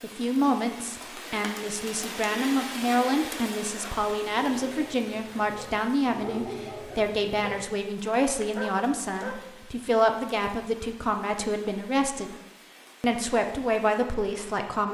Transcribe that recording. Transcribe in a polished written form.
A few moments, and Miss Lucy Branham of Maryland and Mrs. Pauline Adams of Virginia marched down the avenue, their gay banners waving joyously in the autumn sun, to fill up the gap of the two comrades who had been arrested and swept away by the police like common